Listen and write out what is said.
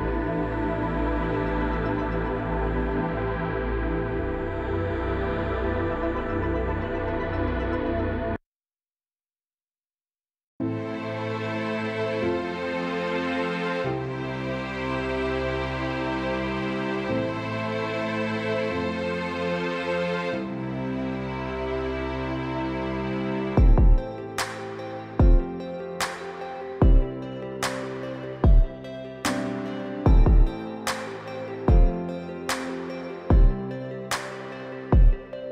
(no speech)